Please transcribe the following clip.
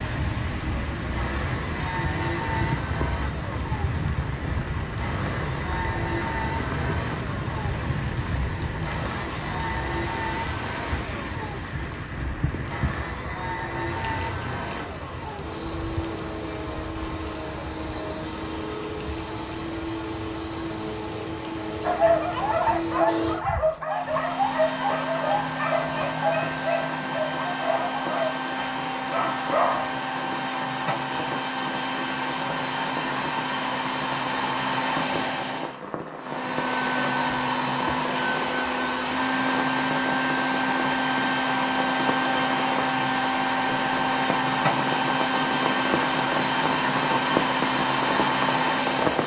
(no speech)